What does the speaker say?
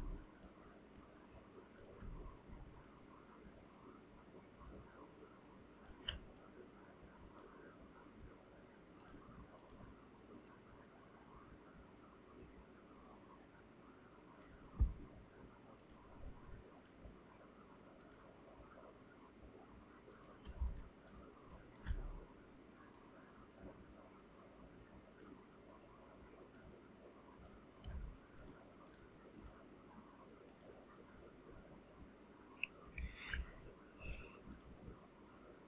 (no speech)